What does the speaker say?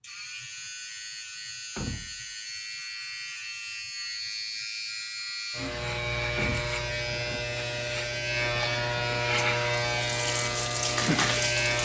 (no speech)